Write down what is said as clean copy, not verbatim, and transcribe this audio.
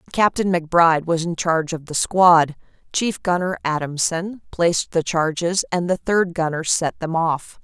Captain McBride was in charge of the squad. Chief Gunner Adamson placed the charges, and the 3rd gunner set them off.